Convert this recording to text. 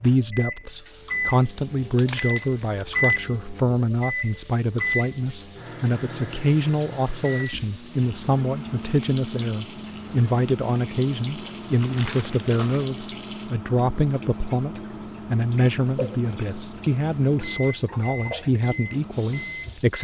These depths, constantly bridged over by a structure firm enough in spite of its lightness and of its occasional oscillation in the somewhat vertiginous air, invited on occasion, in the interest of their nerve, a dropping of the plummet and a measurement of the abyss. He had no source of knowledge he hadn't equally, except